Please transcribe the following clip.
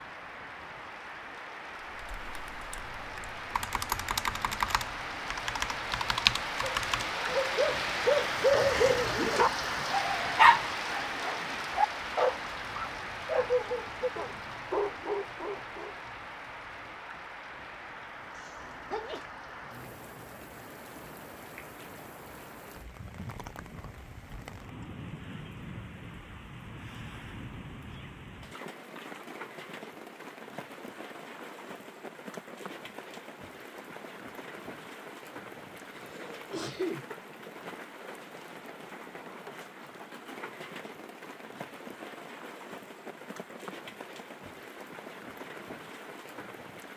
(no speech)